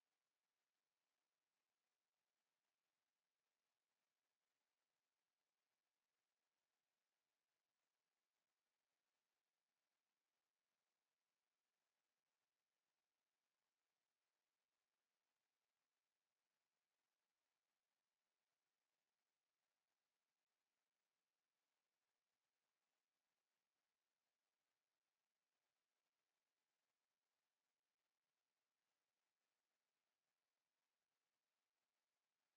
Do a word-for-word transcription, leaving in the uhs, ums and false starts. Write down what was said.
(no speech)